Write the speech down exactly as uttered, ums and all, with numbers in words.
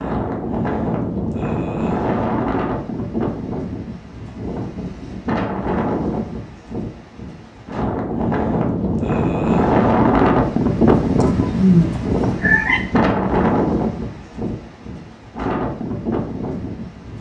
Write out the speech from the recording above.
(no speech)